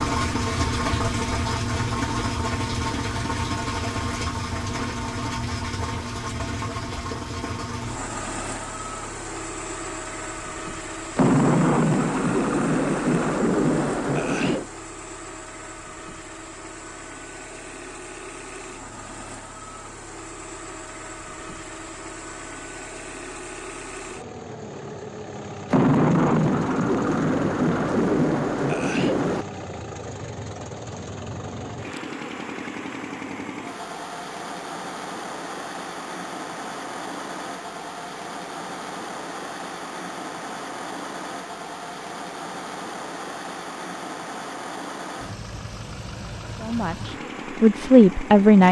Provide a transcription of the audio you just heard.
Much would sleep every night.